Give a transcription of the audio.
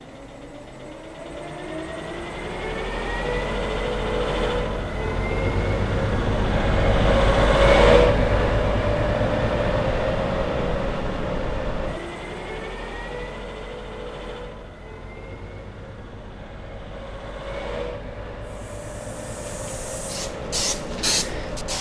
(no speech)